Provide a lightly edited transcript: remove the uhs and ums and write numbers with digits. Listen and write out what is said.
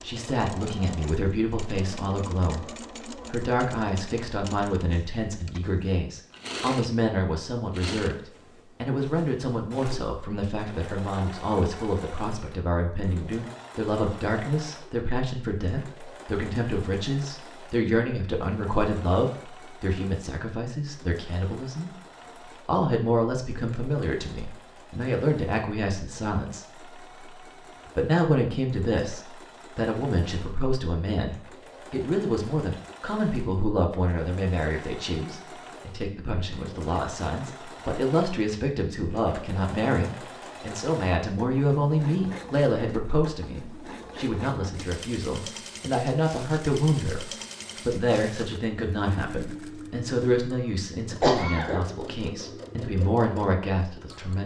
She sat looking at me with her beautiful face all aglow, her dark eyes fixed on mine with an intense and eager gaze. Alma's manner was somewhat reserved, and it was rendered somewhat more so from the fact that her mind was always full of the prospect of our impending doom. Their love of darkness, their passion for death, their contempt of riches, their yearning after unrequited love, their human sacrifices, their cannibalism, all had more or less become familiar to me, and I had learned to acquiesce in silence. But now when it came to this, that a woman should propose to a man, it really was more than common people who love one another may marry if they choose, and take the punishment which the law assigns, but illustrious victims who love cannot marry, and so may add to more you have only me. Layla had proposed to me. She would not listen to refusal, and I had not the heart to wound her. But there, such a thing could not happen, and so there is no use in supposing an impossible case, and to be more and more aghast at this tremendous